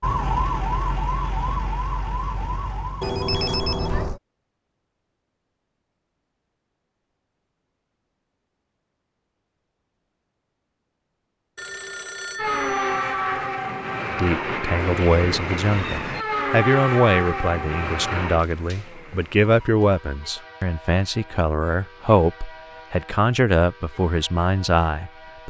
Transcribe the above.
Deep, tangled ways of the jungle. Have your own way, replied the Englishman doggedly, but give up your weapons. And fancy colorer, Hope, had conjured up before his mind's eye